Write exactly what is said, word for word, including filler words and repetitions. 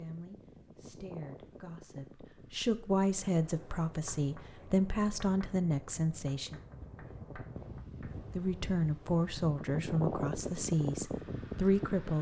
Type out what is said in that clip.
family stared, gossiped, shook wise heads of prophecy, then passed on to the next sensation. The return of four soldiers from across the seas, three crippled